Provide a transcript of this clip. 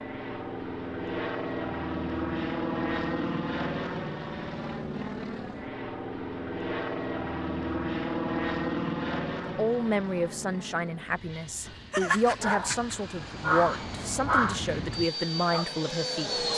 All memory of sunshine and happiness, we ought to have some sort of warrant, something to show that we have been mindful of her feelings.